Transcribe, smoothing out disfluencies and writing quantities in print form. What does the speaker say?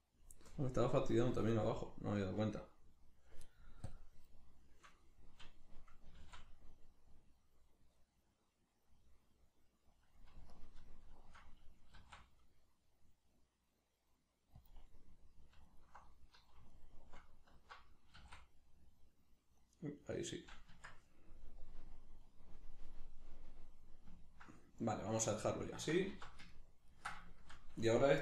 Me estaba fastidiando también abajo, no me había dado cuenta. Ahí sí. Vale, vamos a dejarlo ya así. Y ahora